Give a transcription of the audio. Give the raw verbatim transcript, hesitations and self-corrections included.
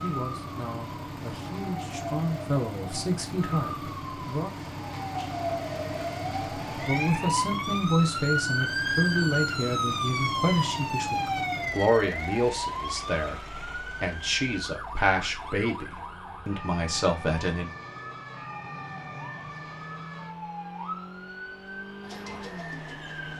He was now a huge, strong fellow of six feet high, rough, but with a simpering boy's face and a curly light hair that gave him quite a sheepish look. Gloria Nielsen is there, and she's a pash baby. And myself at an